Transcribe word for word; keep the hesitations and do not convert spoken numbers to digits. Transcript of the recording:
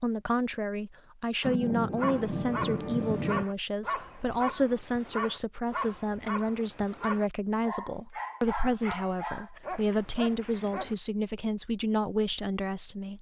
On the contrary, I show you not only the censored evil dream wishes, but also the censor which suppresses them and renders them unrecognizable. For the present, however, we have obtained a result whose significance we do not wish to underestimate.